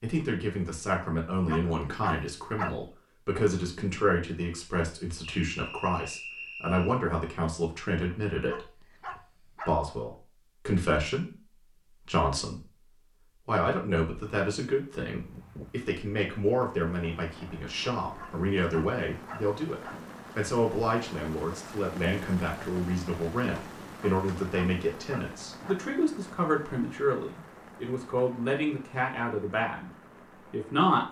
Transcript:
I think that giving the sacrament only in one kind is criminal, because it is contrary to the expressed institution of Christ, and I wonder how the Council of Trent admitted it. Boswell. Confession? Johnson. Why, I don't know but that is a good thing. If they can make more of their money by keeping a shop, or any other way, they'll do it. And so oblige landlords to let land come back to a reasonable rent, in order that they may get tenants. The trick was discovered prematurely. It was called letting the cat out of the bag. If not,